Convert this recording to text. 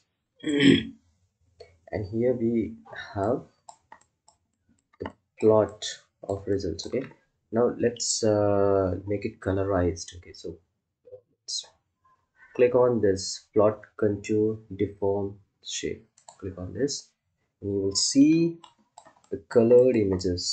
And here we have the plot of results. Okay, now let's make it colorized. Okay, so let's click on this plot contour deform shape. Click on this and you will see the colored images.